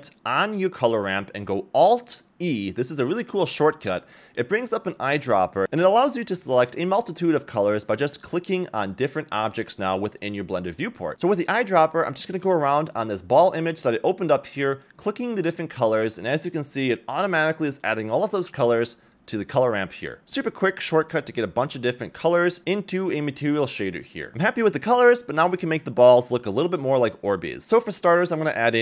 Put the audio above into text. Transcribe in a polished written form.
on your color ramp and go Alt-E. This is a really cool shortcut. It brings up an eyedropper and it allows you to select a multitude of colors by just clicking on different objects now within your Blender viewport. So with the eyedropper, I'm just going to go around on this ball image that I opened up here, clicking the different colors, and as you can see, it automatically is adding all of those colors to the color ramp here. Super quick shortcut to get a bunch of different colors into a material shader here. I'm happy with the colors, but now we can make the balls look a little bit more like Orbeez. So for starters, I'm going to add in